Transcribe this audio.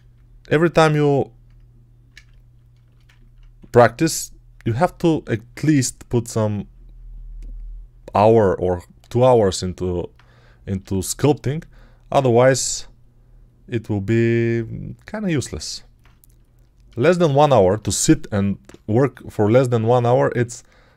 Every time you practice, you have to at least put some hour or 2 hours into sculpting, otherwise it will be kind of useless. Less than 1 hour to sit and work for less than 1 hour, it's